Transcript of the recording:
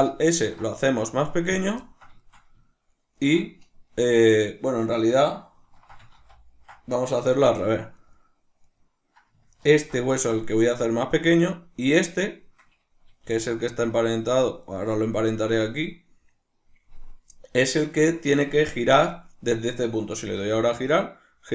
S lo hacemos más pequeño y, bueno, en realidad vamos a hacerlo al revés. Este hueso es el que voy a hacer más pequeño y este, que es el que está emparentado, ahora lo emparentaré aquí, es el que tiene que girar desde este punto. Si le doy ahora a girar,